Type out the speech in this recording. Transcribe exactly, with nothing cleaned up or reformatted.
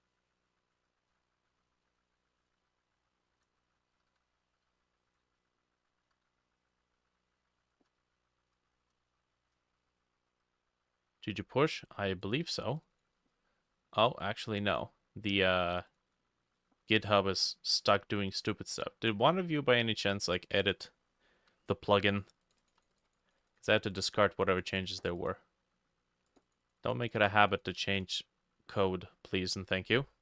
Did you push? I believe so. Oh, actually, no. The uh, GitHub is stuck doing stupid stuff. Did one of you, by any chance, like, edit the plugin? Because I had to discard whatever changes there were. Don't make it a habit to change code, please and thank you.